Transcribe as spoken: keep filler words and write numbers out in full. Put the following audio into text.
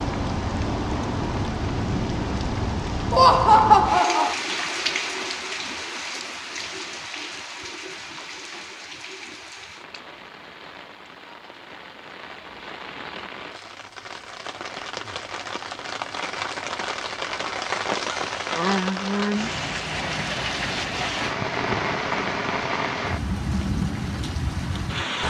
(no speech)